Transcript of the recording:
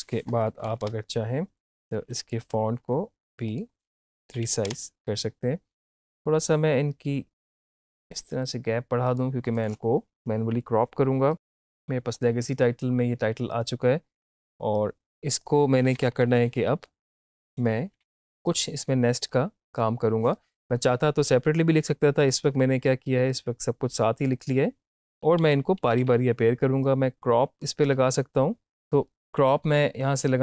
उसके बाद आप अगर चाहें तो इसके फ़ॉन्ट को भी रीसाइज कर सकते हैं। थोड़ा सा मैं इनकी इस तरह से गैप बढ़ा दूं क्योंकि मैं इनको मैनुअली क्रॉप करूंगा। मेरे पास लेगेसी टाइटल में ये टाइटल आ चुका है और इसको मैंने क्या करना है कि अब मैं कुछ इसमें नेक्स्ट का काम करूंगा। मैं चाहता तो सेपरेटली भी लिख सकता था, इस वक्त मैंने क्या किया है, इस वक्त सब कुछ साथ ही लिख लिया है और मैं इनको बारी बारी अपेयर करूंगा। मैं क्रॉप इस पर लगा सकता हूं, तो क्रॉप मैं यहाँ से लगा